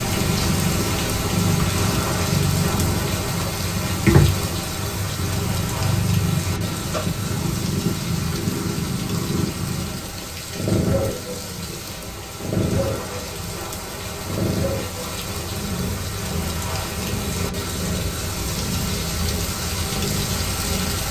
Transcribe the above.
(no speech)